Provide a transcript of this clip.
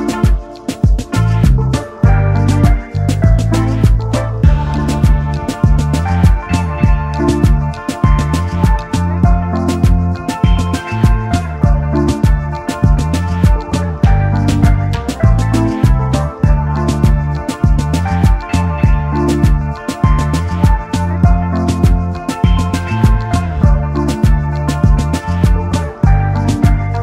(no speech)